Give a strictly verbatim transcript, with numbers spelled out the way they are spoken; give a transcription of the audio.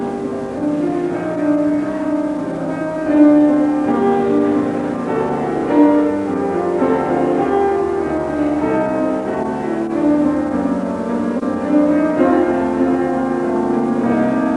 (no speech)